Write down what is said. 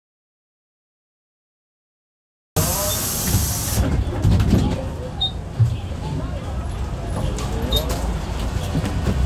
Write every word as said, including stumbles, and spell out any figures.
(no speech)